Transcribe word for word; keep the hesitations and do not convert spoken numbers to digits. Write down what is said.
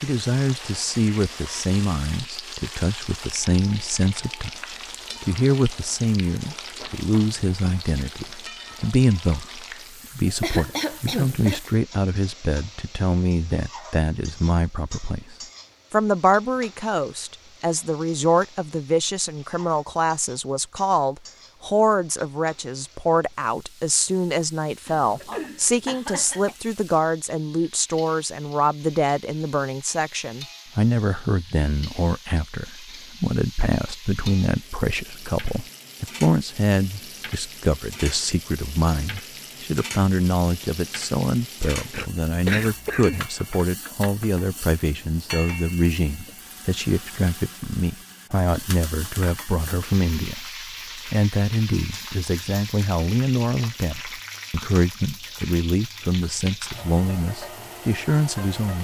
He desires to see with the same eyes, to touch with the same sense of touch, to hear with the same ears, to lose his identity, to be enveloped, to be supported. He comes to me straight out of his bed to tell me that that is my proper place. From the Barbary Coast, as the resort of the vicious and criminal classes was called, hordes of wretches poured out as soon as night fell, seeking to slip through the guards and loot stores and rob the dead in the burning section. I never heard then or after what had passed between that precious couple. If Florence had discovered this secret of mine, I should have found her knowledge of it so unbearable that I never could have supported all the other privations of the regime that she extracted from me. I ought never to have brought her from India. And that, indeed, is exactly how Leonora looked at it. Encouragement, the relief from the sense of loneliness, the assurance of his own